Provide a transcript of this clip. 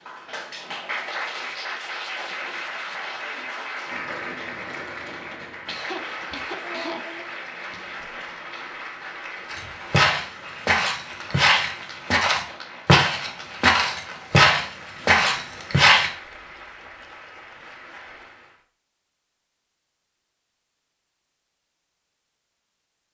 (no speech)